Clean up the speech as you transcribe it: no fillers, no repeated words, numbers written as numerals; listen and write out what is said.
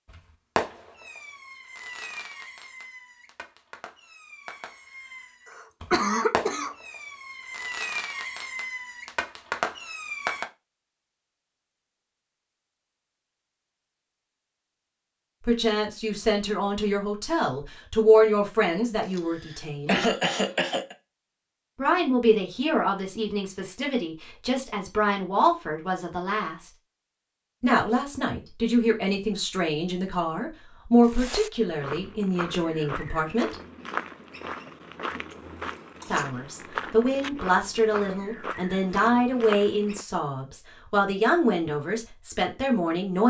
Perchance you sent her on to your hotel to warn your friends that you were detained. Brian will be the hero of this evening's festivity, just as Brian Walford was of the last. Now, last night, did you hear anything strange in the car? More particularly in the adjoining compartment? Hours. The wind blustered a little and then died away in sobs, while the young Wendovers spent their morning